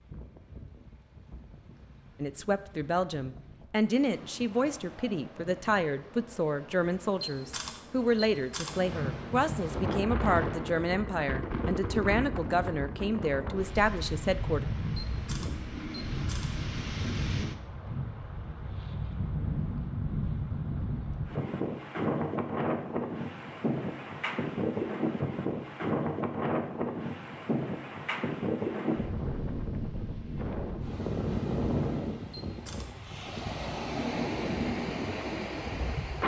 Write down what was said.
And it swept through Belgium, and in it she voiced her pity for the tired, footsore German soldiers who were later to slay her. Brussels became a part of the German Empire, and a tyrannical governor came there to establish his headquarters.